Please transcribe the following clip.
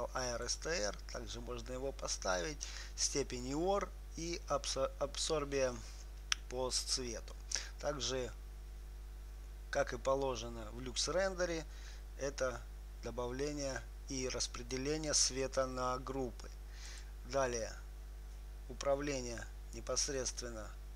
AR-STR, также можно его поставить, степень IOR и абсорбия по цвету. Также, как и положено в Lux рендере, это добавление и распределение света на группы. Далее управление непосредственно